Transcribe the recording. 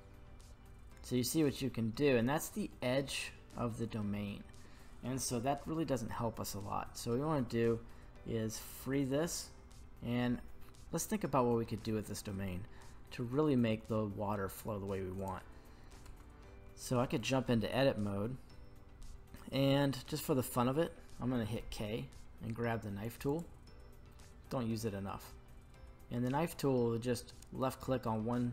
So you see what you can do, and that's the edge of the domain. And so that really doesn't help us a lot. So what we want to do is free this, and let's think about what we could do with this domain to really make the water flow the way we want. So I could jump into edit mode, and just for the fun of it, I'm going to hit K and grab the knife tool. Don't use it enough. And the knife tool will just left click on one